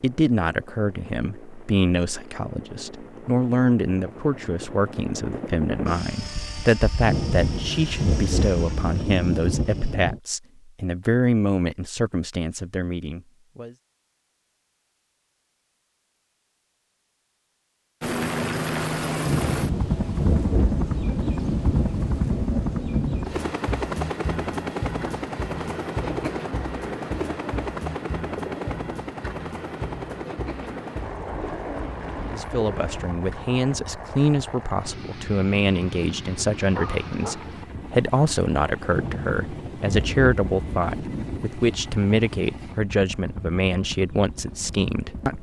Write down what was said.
It did not occur to him, being no psychologist, nor learned in the tortuous workings of the feminine mind, that the fact that she should bestow upon him those epithets in the very moment and circumstance of their meeting was... filibustering with hands as clean as were possible to a man engaged in such undertakings had also not occurred to her as a charitable thought with which to mitigate her judgment of a man she had once esteemed.